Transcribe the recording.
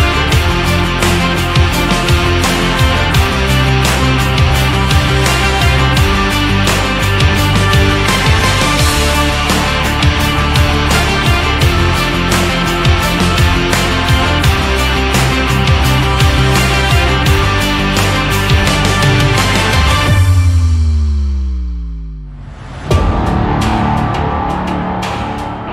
(no speech)